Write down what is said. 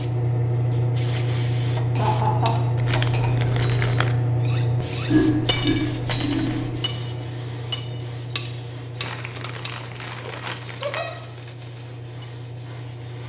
(no speech)